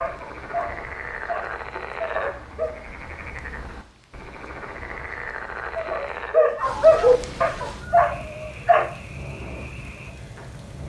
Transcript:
(no speech)